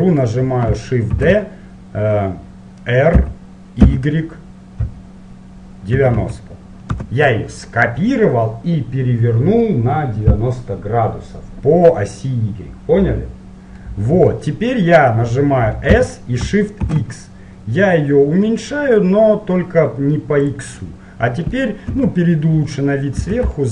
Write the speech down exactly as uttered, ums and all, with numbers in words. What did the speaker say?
Нажимаю Shift-D, R, Y, девяносто. Я их скопировал и перевернул на девяносто градусов по оси Y. Поняли? Вот, теперь я нажимаю S и Shift-X. Я ее уменьшаю, но только не по X. А теперь, ну, перейду лучше на вид сверху.